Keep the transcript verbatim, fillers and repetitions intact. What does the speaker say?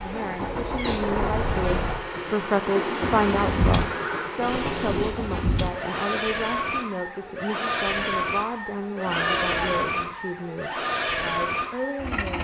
Alright, pushing the moonlight through for Freckles' find-out book fell into trouble with the muskrat, and Oliver's last note that Missus Bug was going to ride down the line without really in a crude mood, read: Early in the morning.